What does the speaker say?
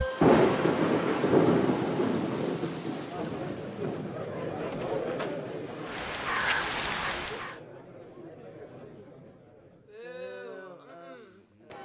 Boo. Mm-mm.